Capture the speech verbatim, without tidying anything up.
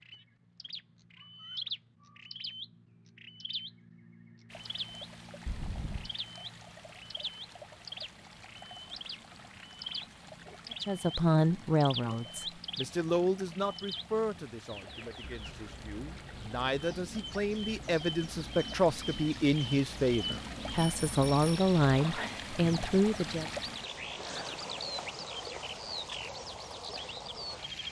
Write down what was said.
As upon railroads. Mister Lowell does not refer to this argument against his view. Neither does he claim the evidence of spectroscopy in his favor. Passes along the line and through the jet.